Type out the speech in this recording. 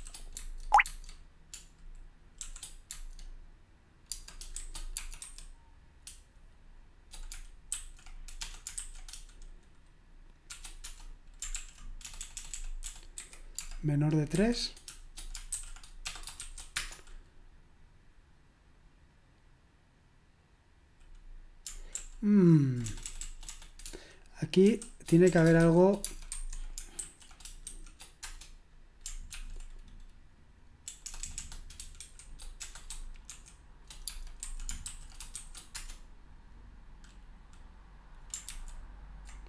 Menor de 3. Aquí tiene que haber algo.